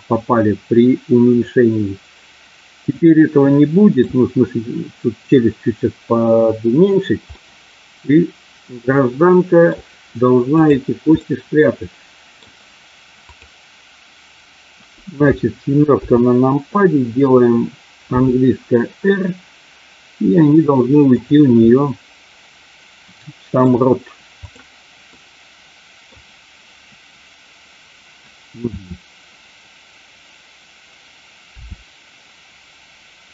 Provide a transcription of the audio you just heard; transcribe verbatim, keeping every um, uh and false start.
попали при уменьшении. Теперь этого не будет, ну, в смысле, тут челюсть чуть-чуть подуменьшить, и гражданка должна эти кости спрятать. Значит, семерка на нампаде, делаем английское R, и они должны уйти у нее в сам рот. Угу.